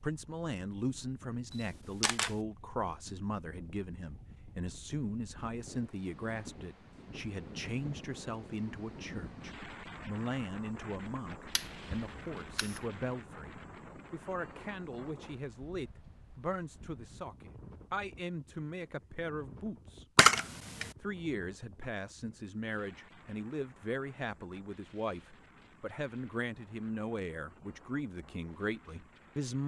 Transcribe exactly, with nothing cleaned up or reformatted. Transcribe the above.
Prince Milan loosened from his neck the little gold cross his mother had given him, and as soon as Hyacinthia grasped it, she had changed herself into a church, Milan into a monk, and the horse into a belfry. Before a candle which he has lit burns to the socket, I am to make a pair of boots. Three years had passed since his marriage, and he lived very happily with his wife, but heaven granted him no heir, which grieved the king greatly. His